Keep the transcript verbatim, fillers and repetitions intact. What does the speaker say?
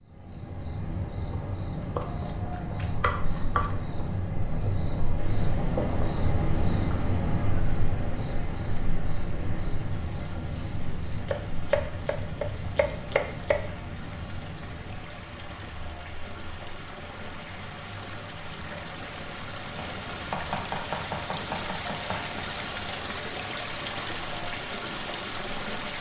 (no speech)